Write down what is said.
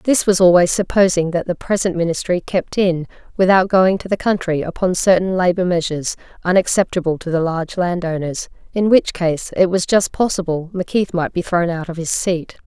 This was always supposing that the present ministry kept in without going to the country upon certain labour measures unacceptable to the large landowners, in which case it was just possible Macheath might be thrown out of his seat.